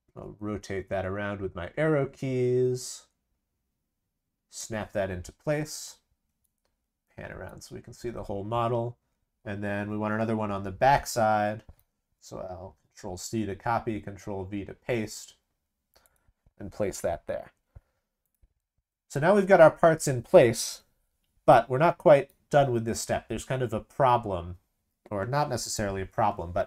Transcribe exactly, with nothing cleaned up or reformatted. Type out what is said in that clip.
I'll rotate that around with my arrow keys, snap that into place, pan around so we can see the whole model. And then we want another one on the back side. So I'll Control C to copy, Control V to paste, and place that there. So now we've got our parts in place, but we're not quite done with this step. There's kind of a problem, or not necessarily a problem, but